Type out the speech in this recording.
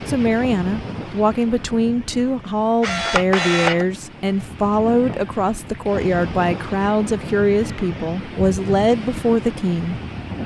So Mariana, walking between two tall bears and followed across the courtyard by crowds of curious people, was led before the king.